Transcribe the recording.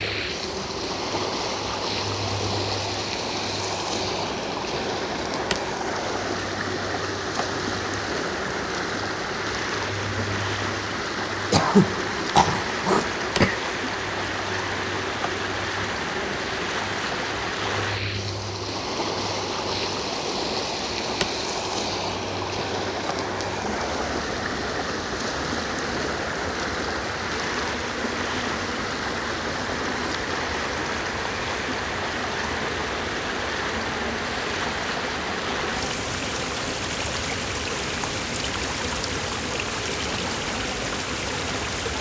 (no speech)